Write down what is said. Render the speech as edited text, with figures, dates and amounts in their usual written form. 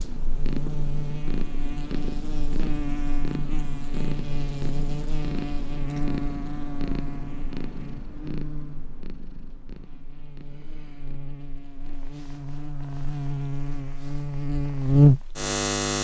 (no speech)